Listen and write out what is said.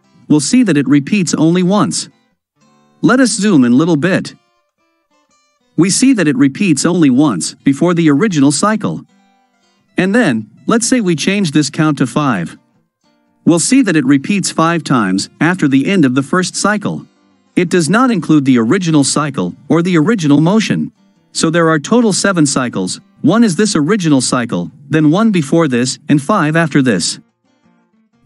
we'll see that it repeats only once. Let us zoom in a little bit. We see that it repeats only once before the original cycle. And then, let's say we change this count to 5. We'll see that it repeats 5 times after the end of the first cycle. It does not include the original cycle or the original motion. So there are total 7 cycles. 1 is this original cycle, then 1 before this, and 5 after this.